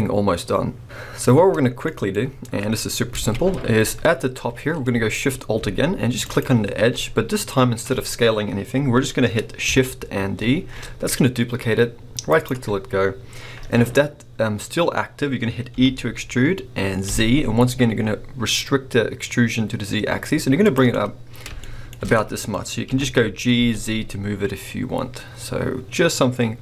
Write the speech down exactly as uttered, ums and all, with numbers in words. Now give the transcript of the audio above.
almost done. So what we're going to quickly do, and this is super simple, is at the top here we're going to go Shift Alt again and just click on the edge, but this time instead of scaling anything we're just going to hit Shift and D. That's going to duplicate it, right click to let go, and if that's um, still active you're going to hit E to extrude and Z, and once again you're going to restrict the extrusion to the Z axis and you're going to bring it up about this much. So you can just go G, Z to move it if you want. So just something